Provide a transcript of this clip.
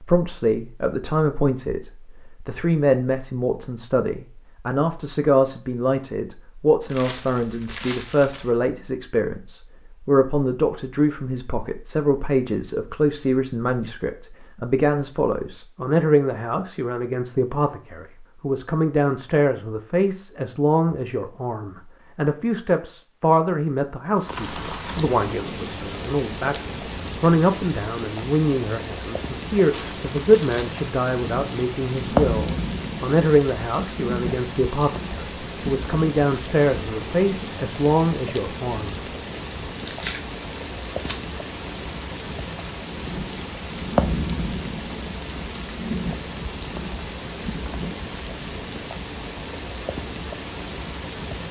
Promptly at the time appointed, the three men met in Watson's study, and after cigars had been lighted, Watson asked Farrington to be the first to relate his experience, whereupon the doctor drew from his pocket several pages of closely written manuscript, and began as follows: "On entering the house you ran against the apothecary, who was coming downstairs with a face as long as your arm, and a few steps farther he met the housekeeper, the wine dealer was an old bachelor, running up and down and wringing her hands for fear that the good man should die without making his will. On entering the house you ran against the apothecary, who was coming downstairs with a face as long as your arm."